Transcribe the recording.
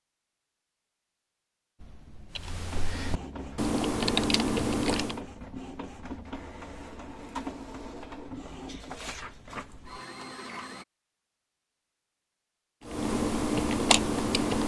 (no speech)